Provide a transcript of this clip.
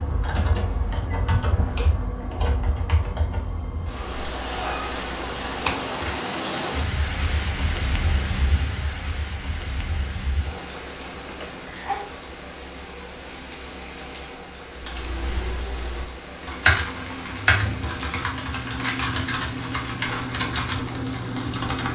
(no speech)